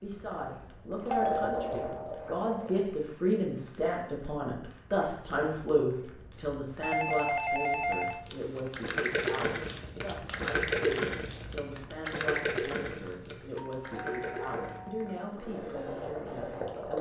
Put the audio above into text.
Besides, look at our country. God's gift of freedom stamped upon it. Thus time flew, till the sandblast told her it was the 8th hour. Thus time flew, till the sandblast told her it was the 8th hour. Do now peace.